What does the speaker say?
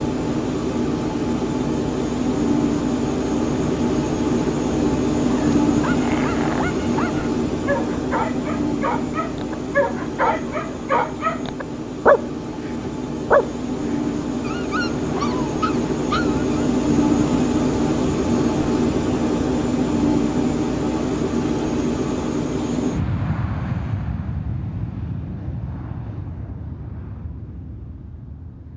(no speech)